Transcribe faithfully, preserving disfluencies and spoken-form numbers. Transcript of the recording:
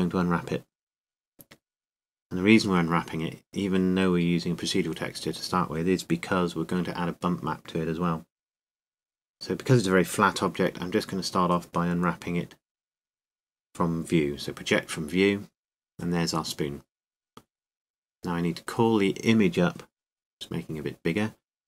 I'm going to unwrap it. And the reason we're unwrapping it, even though we're using a procedural texture to start with, is because we're going to add a bump map to it as well. So because it's a very flat object, I'm just going to start off by unwrapping it from view. So project from view, and there's our spoon. Now I need to call the image up, just making it a bit bigger,